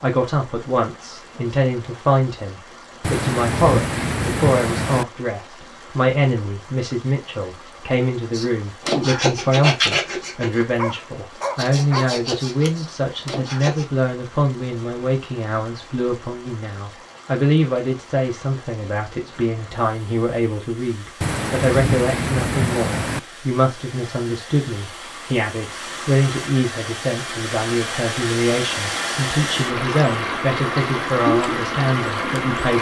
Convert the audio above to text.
I got up at once, intending to find him, but to my horror, before I was half dressed, my enemy, Mrs. Mitchell, came into the room, looking triumphant and revengeful. I only know that a wind such as had never blown upon me in my waking hours blew upon me now. I believe I did say something about its being a time he were able to read, but I recollect nothing more. You must have misunderstood me, he added, willing to ease her descent from the value of her humiliation, and teaching of his own, better fitted for our understanding, that we pay